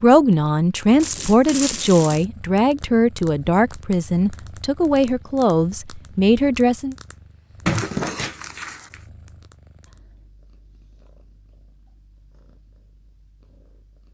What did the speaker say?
Grognon, transported with joy, dragged her to a dark prison, took away her clothes, made her dress in...